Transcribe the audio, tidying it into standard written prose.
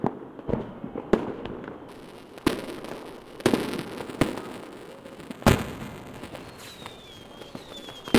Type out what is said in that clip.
(no speech)